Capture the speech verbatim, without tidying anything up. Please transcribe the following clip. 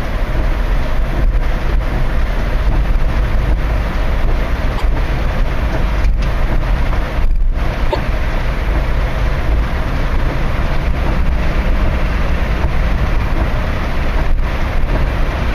(no speech)